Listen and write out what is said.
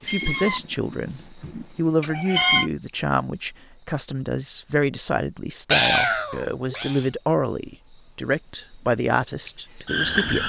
If you possess children, he will have renewed for you the charm which custom does very decidedly stale. Was delivered orally, direct by the artist to the recipient.